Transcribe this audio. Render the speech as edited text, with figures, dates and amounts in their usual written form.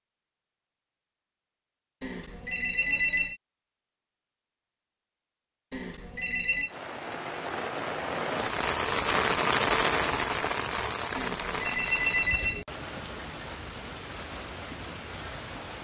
(no speech)